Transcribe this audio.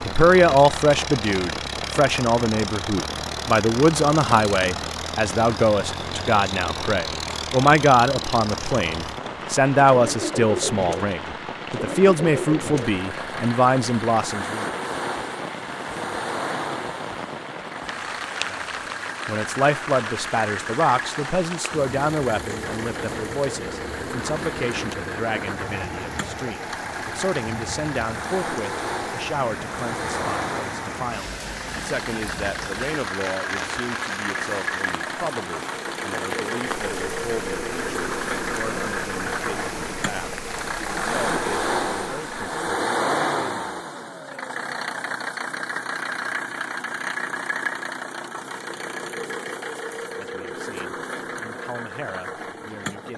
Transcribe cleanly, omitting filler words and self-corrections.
Puria all fresh bedewed, fresh in all the neighborhood, by the woods on the highway, as thou goest, to God now pray. O my God, upon the plain, send thou us a still small rain, that the fields may fruitful be, and vines and blossoms. When its lifeblood bespatters the rocks, the peasants throw down their weapons and lift up their voices, in supplication to the dragon divinity of the stream, exhorting him to send down forthwith a shower to cleanse the spot from its defilement. The second is that the reign of law would seem to be itself only probable, and that the belief that it will hold in the future or in the case of the past as we have seen in Halmahera, near New Guinea.